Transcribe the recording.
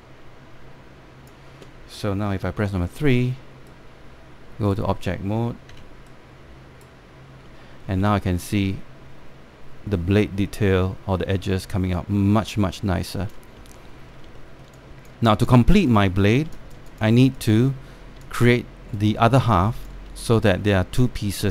So now if I press number 3, go to object mode, and now I can see the blade detail or the edges coming out much nicer. Now to complete my blade, I need to create the other half so that there are 2 pieces